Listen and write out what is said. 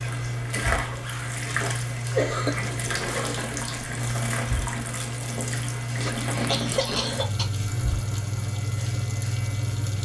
(no speech)